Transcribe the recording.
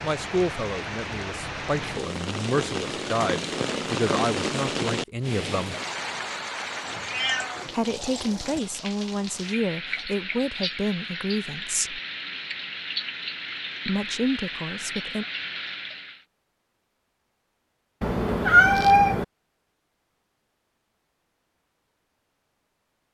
My schoolfellows met me with spiteful and merciless jibes, because I was not like any of them. Had it taken place only once a year, it would have been a grievance. Much intercourse with